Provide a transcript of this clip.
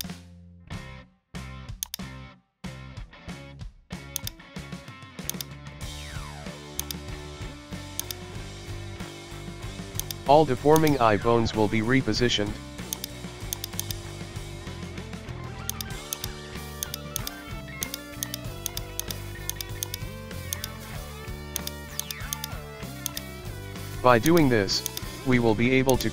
All deforming eye bones will be repositioned. By doing this, we will be able to